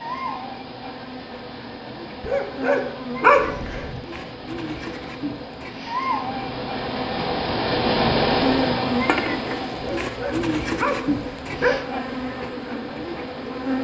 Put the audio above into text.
(no speech)